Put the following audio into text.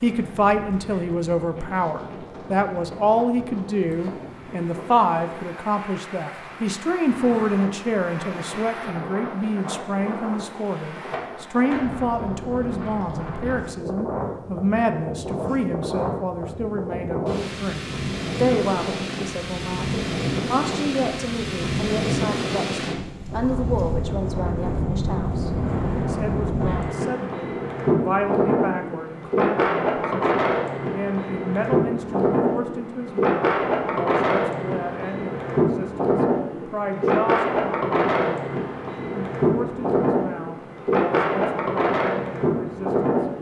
He could fight until he was overpowered. That was all he could do, and the 5 could accomplish that. He strained forward in the chair until the sweat and great beads sprang from his forehead, strained and fought and tore at his bonds in a paroxysm of madness to free himself while there still remained a little strength. "Very well," he said one night. "Ask Juliet to meet me on the other side of the Rexton, under the wall which runs round the unfinished house." His head was brought suddenly, violently backward, and clamped in that position. Then the metal instrument forced into his mouth, while his lips bled and resistance. Pride jostled and forced into his mouth, while his lips bled and resistance.